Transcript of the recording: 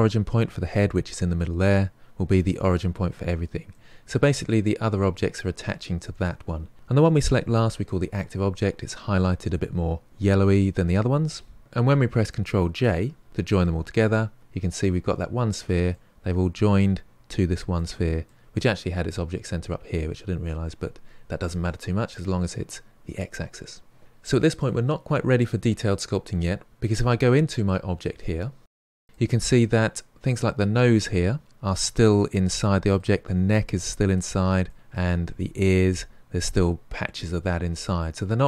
origin point for the head, which is in the middle there, will be the origin point for everything. So basically the other objects are attaching to that one. And the one we select last we call the active object. It's highlighted a bit more yellowy than the other ones. And when we press Ctrl J to join them all together, you can see we've got that one sphere. They've all joined to this one sphere, which actually had its object center up here, which I didn't realize, but that doesn't matter too much as long as it's the x-axis. So at this point we're not quite ready for detailed sculpting yet, because if I go into my object here, you can see that things like the nose here are still inside the object, the neck is still inside, and the ears, there's still patches of that inside. So they're not